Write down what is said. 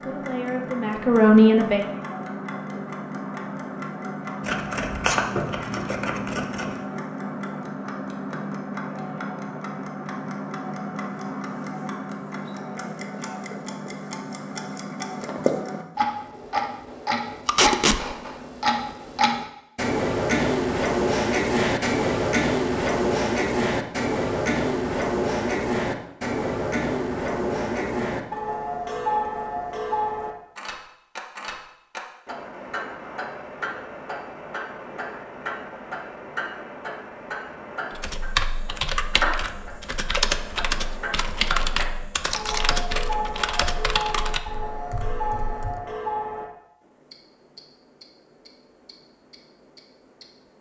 Put a layer of the macaroni in a bake.